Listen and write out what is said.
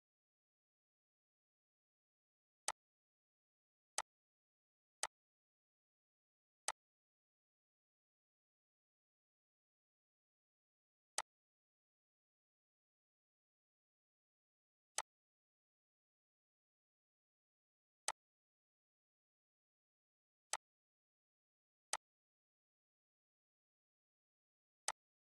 (no speech)